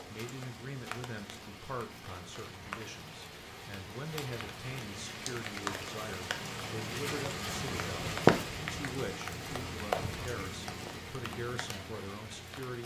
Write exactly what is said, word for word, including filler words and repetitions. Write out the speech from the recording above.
made an agreement with them to depart on certain conditions. And when they had obtained the security they desired, they delivered up the citadel, into which the people of Paris put a garrison for their own security,